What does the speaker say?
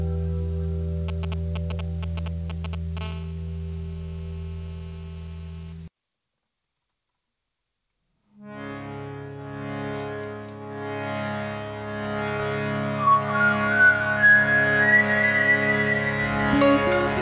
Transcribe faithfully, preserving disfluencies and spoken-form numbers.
(no speech)